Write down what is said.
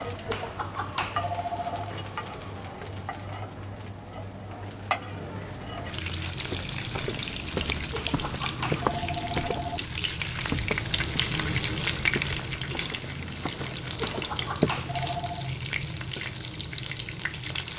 (no speech)